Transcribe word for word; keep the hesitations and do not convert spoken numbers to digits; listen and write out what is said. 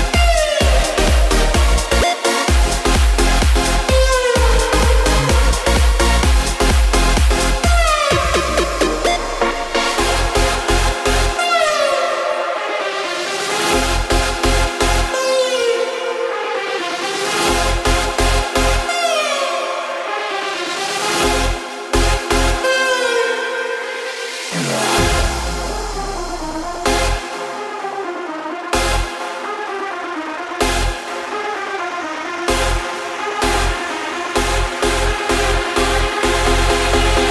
(no speech)